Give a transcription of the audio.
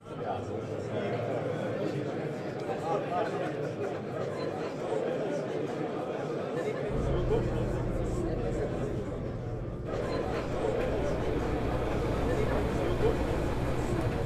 (no speech)